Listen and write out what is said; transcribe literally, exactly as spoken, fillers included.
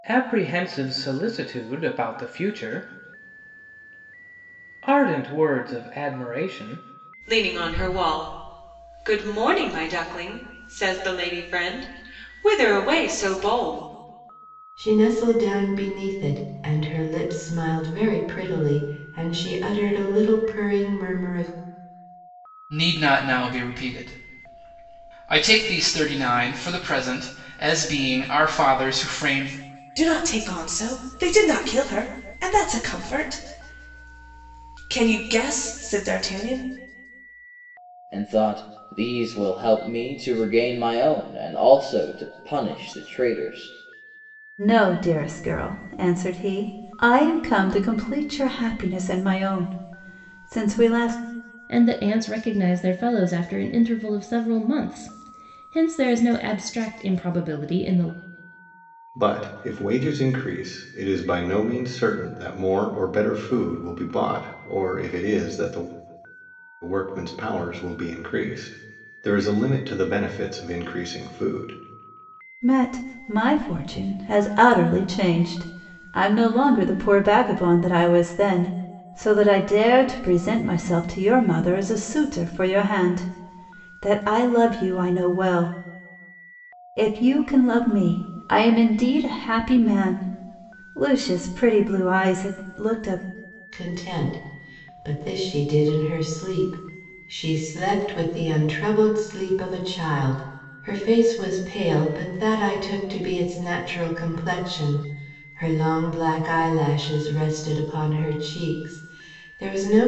apprehensive solicitude about the future, ardent words of admiration, leaning on her wall. "Good morning, my duckling," says the lady friend, "whither away so bold?" She nestled down beneath it, and her lips smiled very prettily, and she uttered a little purring murmur of need not now be repeated. I take these thirty-nine, for the present, as being our fathers who framed. Do not take on so. They did not kill her, and that's a comfort. Can you guess? Said D'Artagnan. And thought, these will help me to regain my own, and also to punish the traitors. No, dearest girl, answered he. I am come to complete your happiness and my own. Since we last... And that ants recognize their fellows after an interval of several months. Hence there is no abstract improbability in the... But if wages increase, it is by no means certain that more or better food will be bought, or if it is that the workman's powers will be increased. There is a limit to the benefits of increasing food. Met, my fortune has utterly changed. I'm no longer the poor vagabond that I was then, so that I dare to present myself to your mother as a suitor for your hand. That I love you I know well. If you can love me, I am indeed a happy man. Lucia's pretty blue eyes had looked up content, but this she did in her sleep. She slept with the untroubled sleep of a child. Her face was pale, but that I took to be its natural complexion. Her long black eyelashes rested upon her cheeks. There was no